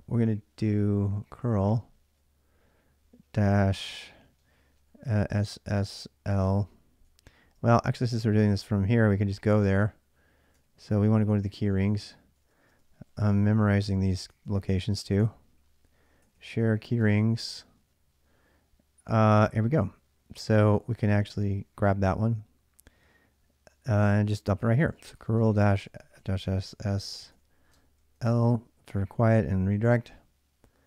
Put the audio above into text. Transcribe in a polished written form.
we're going to do curl dash SSL. Well, actually, since we're doing this from here, we can just go there. So we want to go to the key rings. I'm memorizing these locations too. Share key rings. Here we go. So we can actually grab that one and just dump it right here. So curl dash SSL for quiet and redirect.